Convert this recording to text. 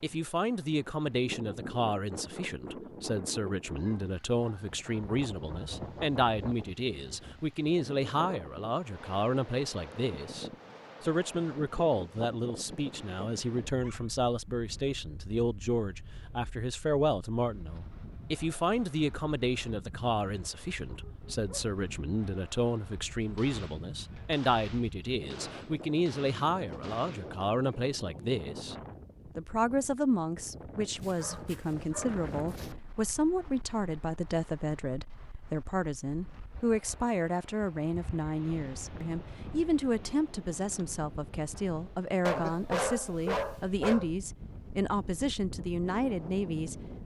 "If you find the accommodation of the car insufficient," said Sir Richmond in a tone of extreme reasonableness, "and I admit it is, we can easily hire a larger car in a place like this." Sir Richmond recalled that little speech now as he returned from Salisbury Station to the Old George after his farewell to Martineau. "If you find the accommodation of the car insufficient," said Sir Richmond in a tone of extreme reasonableness, "and I admit it is, we can easily hire a larger car in a place like this." The progress of the monks, which was become considerable, was somewhat retarded by the death of Edred, their partisan, who expired after a reign of 9 years. For him, even to attempt to possess himself of Castile, of Aragon, of Sicily, of the Indies, in opposition to the united navies